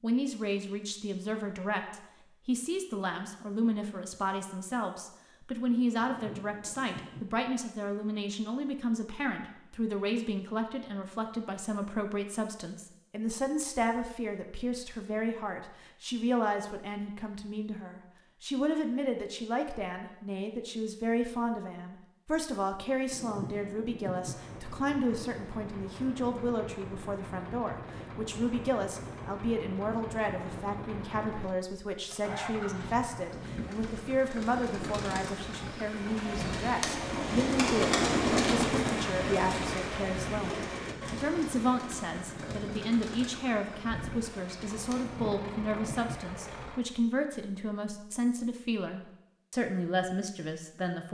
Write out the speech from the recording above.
When these rays reach the observer direct, he sees the lamps, or luminiferous bodies themselves, but when he is out of their direct sight, the brightness of their illumination only becomes apparent through the rays being collected and reflected by some appropriate substance. In the sudden stab of fear that pierced her very heart, she realized what Anne had come to mean to her. She would have admitted that she liked Anne, nay, that she was very fond of Anne. First of all, Carrie Sloane dared Ruby Gillis to climb to a certain point in the huge old willow tree before the front door, which Ruby Gillis, albeit in mortal dread of the fat green caterpillars with which said tree was infested, and with the fear of her mother before her eyes if she should tear her new-using dress, nimbly did, this creature of the aftersight Carrie Sloane. A German savant says that at the end of each hair of a cat's whiskers is a sort of bulb with nervous substance, which converts it into a most sensitive feeler. Certainly less mischievous than the